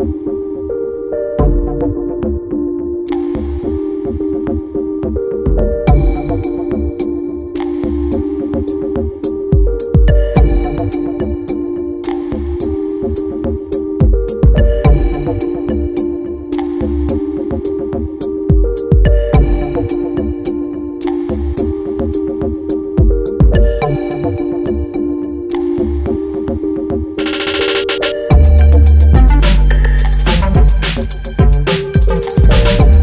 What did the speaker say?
(no speech)